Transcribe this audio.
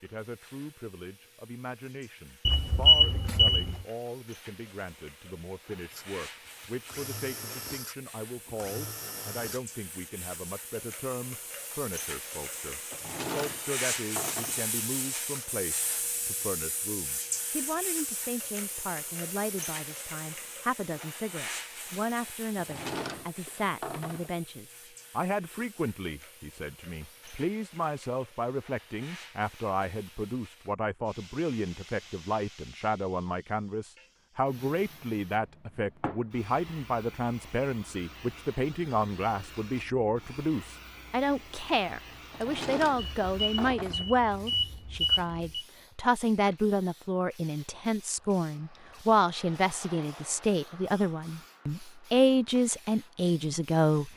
It has a true privilege of imagination, far excelling all which can be granted to the more finished work, which for the sake of distinction I will call, and I don't think we can have a much better term, furniture sculpture. Sculpture, that is, which can be moved from place to furnish rooms. He'd wandered into St. James Park and had lighted by this time 6 cigarettes, one after another, as he sat among the benches. I had frequently, he said to me, pleased myself by reflecting, after I had produced what I thought a brilliant effect of light and shadow on my canvas, how greatly that effect would be heightened by the transparency which the painting on glass would be sure to produce. I don't care. I wish they'd all go. They might as well, she cried, tossing that boot on the floor in intense scorn, while she investigated the state of the other one. Ages and ages ago,